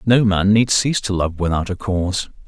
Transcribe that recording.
No man need cease to love without a cause.